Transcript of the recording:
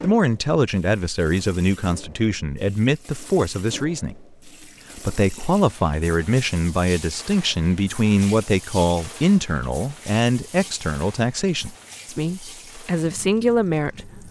The more intelligent adversaries of the new Constitution admit the force of this reasoning, but they qualify their admission by a distinction between what they call internal and external taxation. As of singular merit,